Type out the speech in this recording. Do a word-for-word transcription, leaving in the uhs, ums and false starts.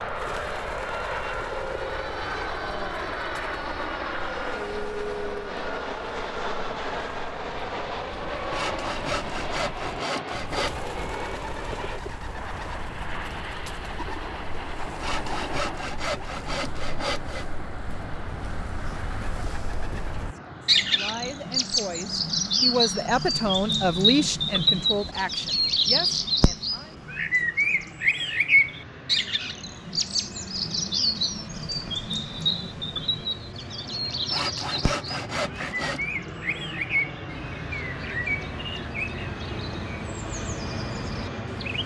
He was the epitome of leashed and controlled action. Yes, and